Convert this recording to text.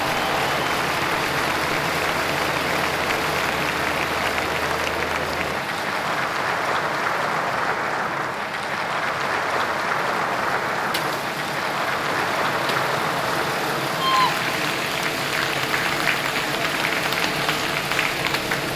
(no speech)